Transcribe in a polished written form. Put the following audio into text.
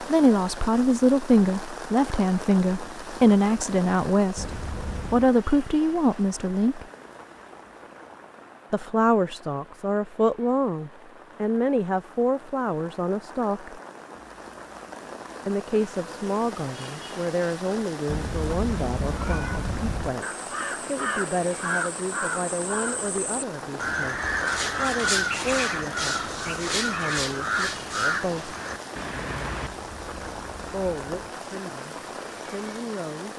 Then he lost part of his little finger, left-hand finger, in an accident out west. What other proof do you want, Mr. Link? The flower stalks are a foot long, and many have 4 flowers on a stalk. In the case of small gardens, where there is only room for 1 bed or clump of pea plants, it would be better to have a group of either one or the other of these plants, rather than spoil the effect of the inharmonious mixture of both. Oh, rich crimson rose